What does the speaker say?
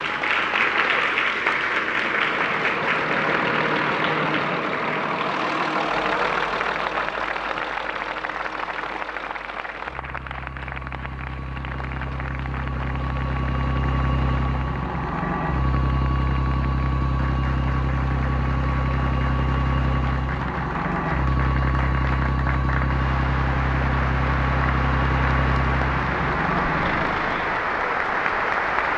(no speech)